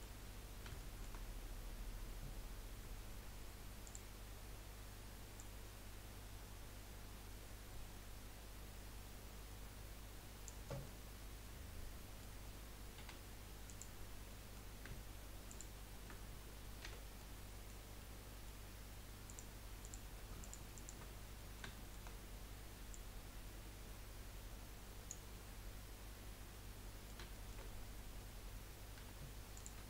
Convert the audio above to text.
(no speech)